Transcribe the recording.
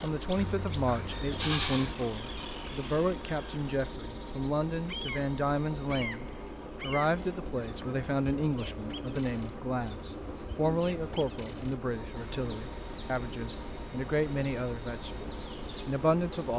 On the 25th of March, 1824, the Berwick Captain Jeffrey, from London to Van Diemen's Land, arrived at the place, where they found an Englishman of the name of Glass, formerly a corporal in the British artillery, cabbages, and a great many other vegetables, in abundance of